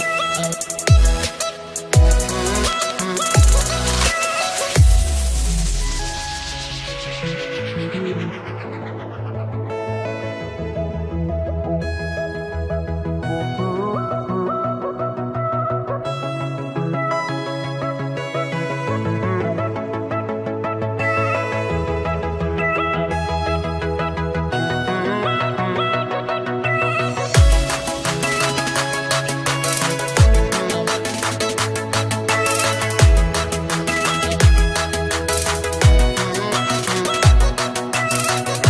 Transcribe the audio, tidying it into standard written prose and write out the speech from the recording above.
(no speech)